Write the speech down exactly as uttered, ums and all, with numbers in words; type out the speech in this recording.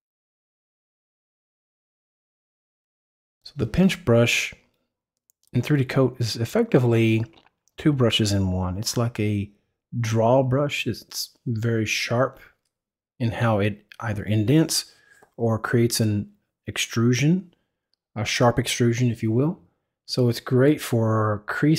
So the pinch brush in three D Coat is effectively two brushes in one. It's like a draw brush. It's very sharp in how it either indents or creates an extrusion, a sharp extrusion, if you will. So it's great for creasing